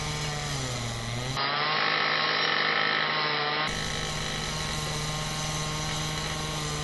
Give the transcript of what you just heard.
(no speech)